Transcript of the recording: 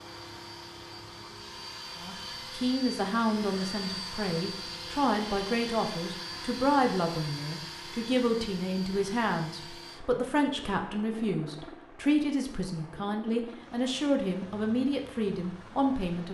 Keen as the hound on the scent of prey, tried by great offers to bribe La Guernière to give Ottine into his hands, but the French captain refused, treated his prisoner kindly, and assured him of immediate freedom on payment of